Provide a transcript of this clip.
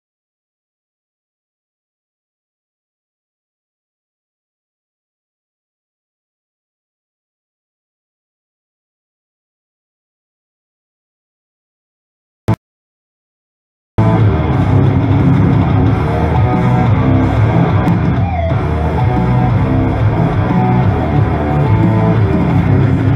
(no speech)